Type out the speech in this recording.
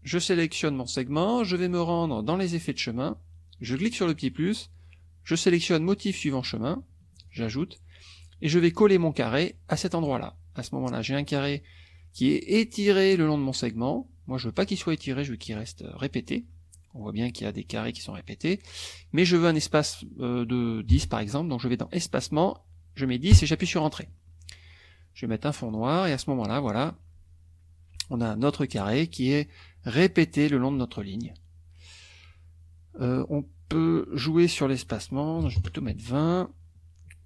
je sélectionne mon segment, je vais me rendre dans les effets de chemin, je clique sur le petit plus, je sélectionne motif suivant chemin, j'ajoute, et je vais coller mon carré à cet endroit-là. À ce moment-là, j'ai un carré qui est étiré le long de mon segment. Moi, je veux pas qu'il soit étiré, je veux qu'il reste répété. On voit bien qu'il y a des carrés qui sont répétés. Mais je veux un espace de 10 par exemple, donc je vais dans espacement, je mets 10 et j'appuie sur entrée. Je vais mettre un fond noir et à ce moment-là, voilà, on a notre carré qui est répété le long de notre ligne. On peut jouer sur l'espacement, je vais plutôt mettre 20.